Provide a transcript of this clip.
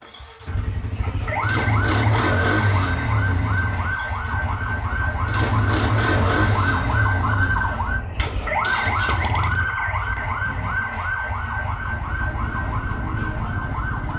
(no speech)